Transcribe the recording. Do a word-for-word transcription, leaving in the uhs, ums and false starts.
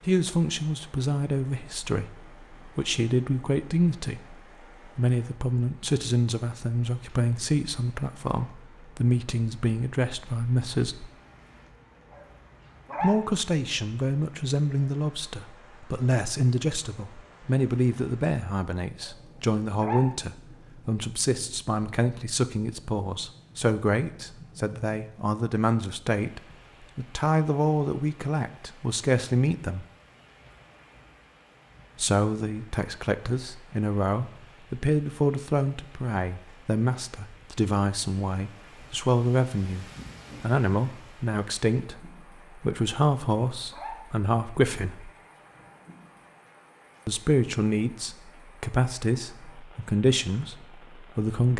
Theo's function was to preside over history, which she did with great dignity. Many of the prominent citizens of Athens occupying seats on the platform, the meetings being addressed by Messrs. More crustacean, very much resembling the lobster, but less indigestible. Many believe that the bear hibernates during the whole winter and subsists by mechanically sucking its paws. So great, said they, are the demands of state, the tithe of all that we collect will scarcely meet them. So the tax collectors, in a row, appeared before the throne to pray their master to devise some way to swell the revenue. An animal, now extinct, which was half horse and half griffin. The spiritual needs, capacities, and conditions of the congregation